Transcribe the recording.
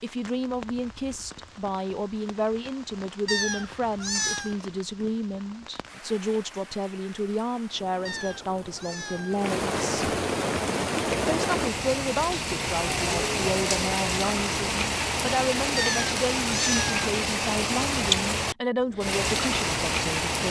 If you dream of being kissed by or being very intimate with a woman friend, it means a disagreement. Sir George dropped heavily into the armchair and stretched out his long thin legs. "There's nothing thrilling about it," growled the older man, rising. "But I remember the Metrodome chief in place inside London, and I don't want to get the cushion affected."